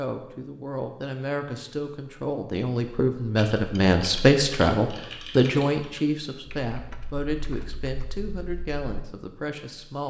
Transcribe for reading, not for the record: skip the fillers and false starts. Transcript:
to the world that America still controlled the only proven method of manned space travel, the Joint Chiefs of Staff voted to expend 200 gallons of the precious small